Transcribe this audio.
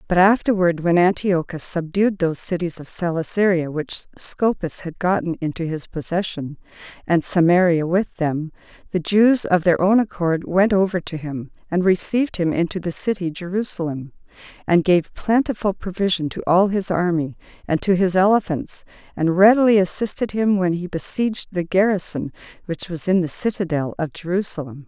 But afterward, when Antiochus subdued those cities of Celesyria which Scopas had gotten into his possession, and Samaria with them, the Jews of their own accord went over to him, and received him into the city Jerusalem, and gave plentiful provision to all his army, and to his elephants, and readily assisted him when he besieged the garrison which was in the citadel of Jerusalem.